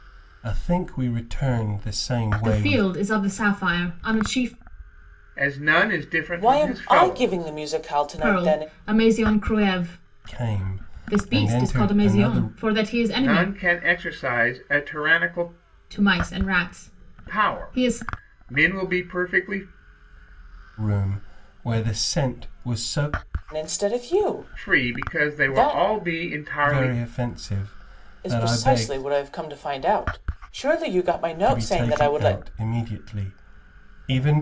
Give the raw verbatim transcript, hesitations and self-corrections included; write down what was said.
I think we returned the same way. The field is of the sapphire, on a chief... As none is different Why from his fellows. Why am I giving the musicale tonight, Pearl, then? Amazion Kruev. Came. This beast is called Amazion, another... for that he is enemy. None can exercise a tyrannical... To mice and rats. Power. He is... Men will be perfectly... Room, where the scent was so... Instead of you. Free, because they will that... all be entirely... Very offensive. Is precisely what I've come to find out. Surely you got my note saying that I would let... immediately. Even